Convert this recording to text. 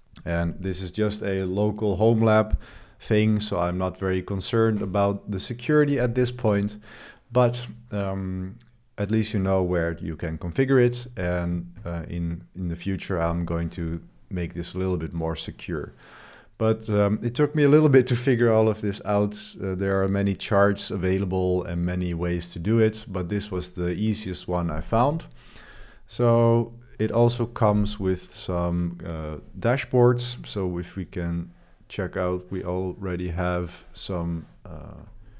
And this is just a local home lab thing, so I'm not very concerned about the security at this point, but at least you know where you can configure it, and in the future I'm going to make this a little bit more secure. But it took me a little bit to figure all of this out. There are many charts available and many ways to do it, but this was the easiest one I found. So it also comes with some dashboards. So if we can check out, we already have some